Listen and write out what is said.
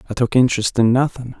I took interest in nothing.